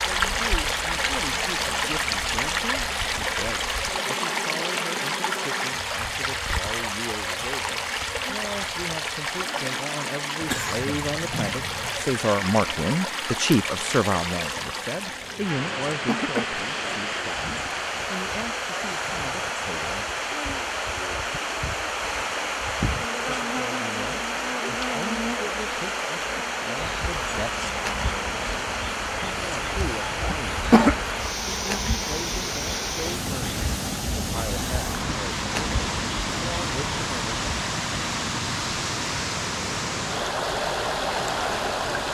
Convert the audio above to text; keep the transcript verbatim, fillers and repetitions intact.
Before we see some gifts dancing, she said, as he followed her into the kitchen after the trolley meal was over. Yes, we have complete data on every slave on the planet, Cesar Marquin, the chief of servile management, said. The unit was the chief chief and we asked to see some of the table.